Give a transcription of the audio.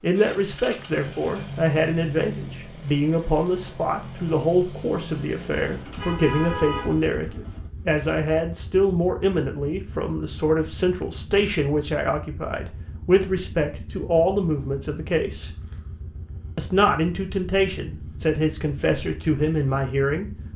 In that respect, therefore, I had an advantage, being upon the spot through the whole course of the affair, for giving a faithful narrative, as I had still more eminently from the sort of central station which I occupied, with respect to all the movements of the case. "Lead us not into temptation," said his confessor to him in my hearing.